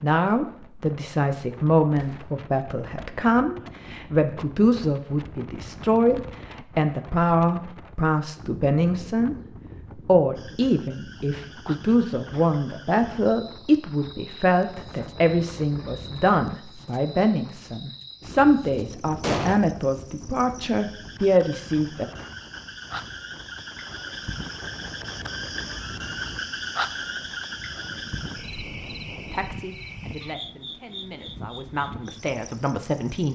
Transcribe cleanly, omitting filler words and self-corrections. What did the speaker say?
Now the decisive moment of battle had come, when Kutuzov would be destroyed and the power passed to Bennigsen, or even if Kutuzov won the battle, it would be felt that everything was done by Bennigsen. Some days after Anatole's departure, Pierre received a taxi, and in less than 10 minutes I was mounting the stairs of number 17.